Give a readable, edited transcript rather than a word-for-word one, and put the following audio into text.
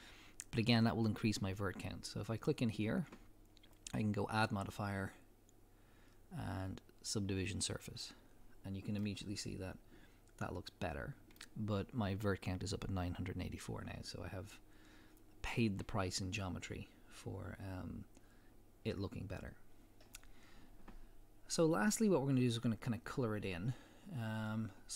But again, that will increase my vert count. So if I click in here, I can go add modifier and subdivision surface. And you can immediately see that that looks better. But my vert count is up at 984 now. So I have paid the price in geometry for it looking better. So lastly, what we're going to do is we're going to kind of color it in.